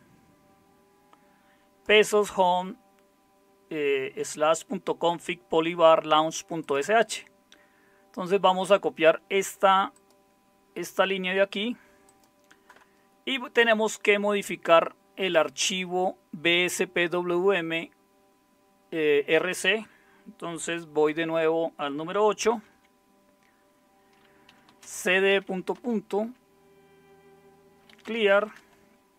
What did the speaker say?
Pesos home /.config polybar launch.sh. Entonces vamos a copiar esta línea de aquí y tenemos que modificar el archivo bspwm rc. Entonces voy de nuevo al número 8, cd.clear